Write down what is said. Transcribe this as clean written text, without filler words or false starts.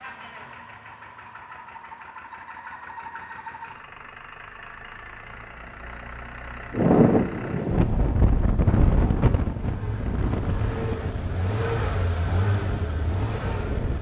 (no speech)